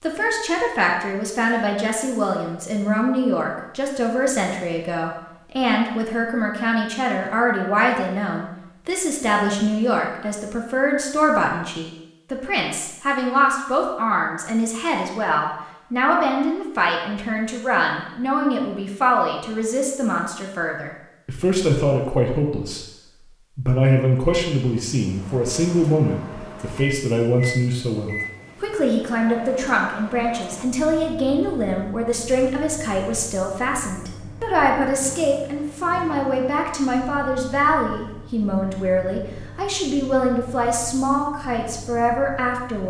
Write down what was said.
The first cheddar factory was founded by Jesse Williams in Rome, New York, just over a century ago, and, with Herkimer County cheddar already widely known, this established New York as the preferred store-bought cheese. The prince, having lost both arms and his head as well, now abandoned the fight and turned to run, knowing it would be folly to resist the monster further. At first I thought it quite hopeless, but I have unquestionably seen, for a single moment, the face that I once knew so well. Quickly he climbed up the trunk and branches until he had gained the limb where the string of his kite was still fastened. Could I but escape and find my way back to my father's valley, he moaned wearily, I should be willing to fly small kites forever afterward.